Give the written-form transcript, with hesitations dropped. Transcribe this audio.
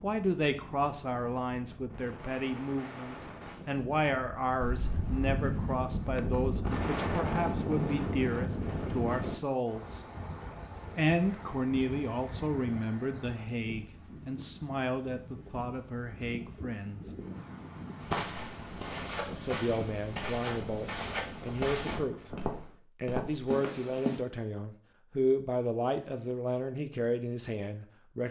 Why do they cross our lines with their petty movements, and why are ours never crossed by those which perhaps would be dearest to our souls? And Cornélie also remembered The Hague, and smiled at the thought of her Hague friends. Said the old man, drawing the bolt, and here's the proof. And at these words he led in D'Artagnan, who, by the light of the lantern he carried in his hand,